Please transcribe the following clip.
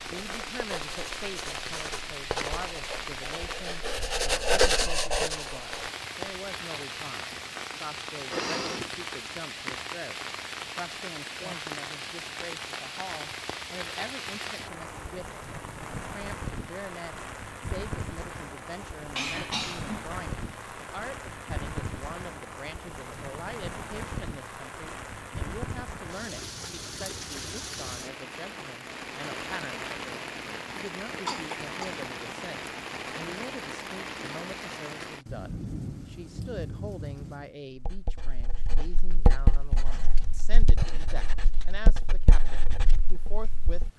We determined that fate was going to place a lot of divination and difficulties in the dark. There was no reply. Sasuke's rightly secret jumped to his throat. Sasuke informed him of his disgrace at the hall, and of every incident connected with it. Cramp, the baronet, saved his medicine adventure in the medicine of drawing. The art of cutting is one of the branches of polite education in this country, and you'll have to learn it to expect to be looked on as a gentleman and a pattern. He did not refuse to hand over the scent, and he made a distinct the moment the service was done. She stood holding by a beech branch, gazing down on the water, descended to the deck, and asked for the captain, who forthwith